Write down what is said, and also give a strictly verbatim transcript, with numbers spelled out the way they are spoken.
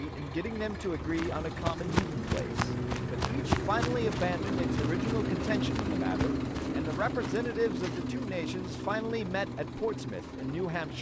and getting them to agree on a common meeting place. But each finally abandoned its original contention in the matter, and the representatives of the two nations finally met at Portsmouth in New Hampshire.